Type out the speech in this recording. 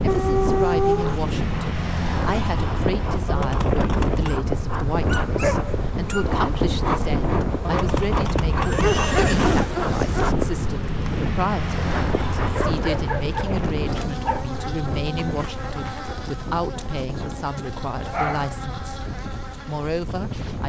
Ever since arriving in Washington, I had a great desire to work with the ladies of the White House; and to accomplish this end I was ready to make almost any sacrifice consistent with the propriety, and succeeded in making an arrangement for me to remain in Washington without paying the sum required for a license. Moreover, I